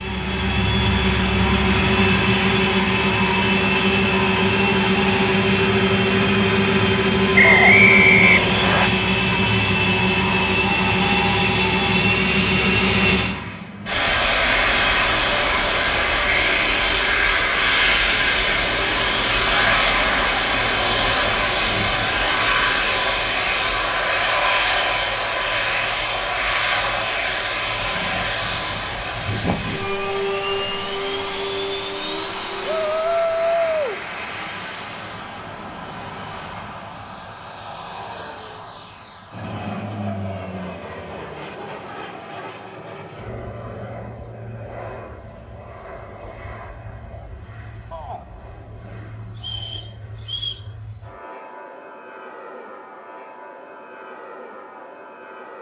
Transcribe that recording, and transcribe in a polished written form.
(no speech)